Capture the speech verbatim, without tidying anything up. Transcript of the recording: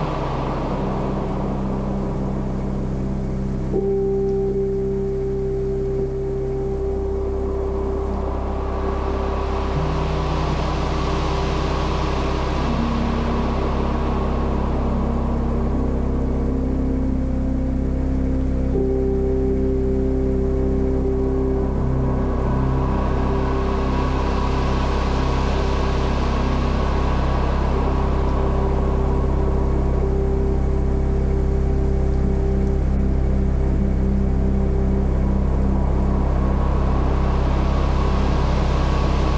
(no speech)